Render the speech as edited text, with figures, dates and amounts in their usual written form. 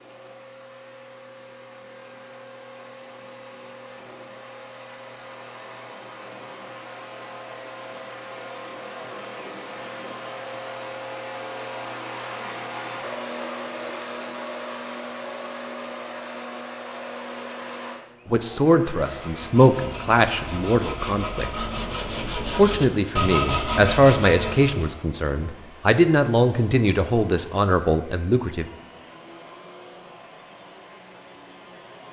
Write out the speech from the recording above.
with sword thrust and smoke and clash and mortal conflict. Fortunately for me, as far as my education was concerned, I did not long continue to hold this honorable and lucrative